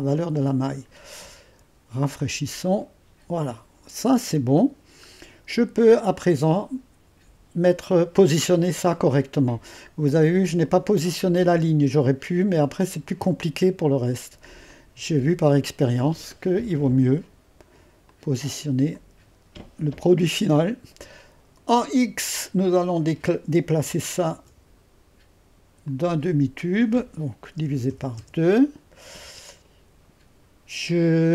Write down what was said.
valeur de la maille. Rafraîchissons. Voilà, ça c'est bon. Je peux à présent positionner ça correctement. Vous avez vu, je n'ai pas positionné la ligne, j'aurais pu, mais après c'est plus compliqué pour le reste. J'ai vu par expérience qu'il vaut mieux positionner le produit final. En X, nous allons déplacer ça d'un demi-tube, donc divisé par 2.